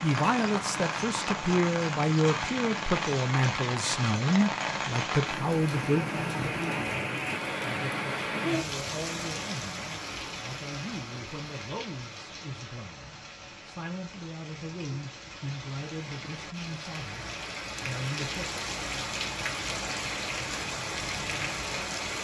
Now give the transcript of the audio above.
Ye violets that first appear by your pure purple mantles known, like the proud gilt. When the rose is blown, silently out of the room, he glided the glistening silence, bearing the ship.